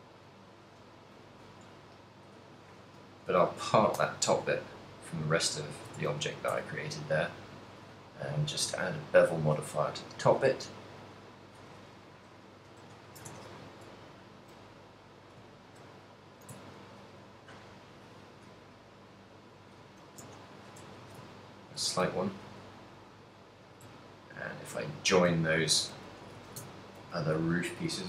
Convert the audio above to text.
But I'll part that top bit from the rest of the object that I created there, and just add a bevel modifier to the top bit. A slight one. And if I join those other roof pieces,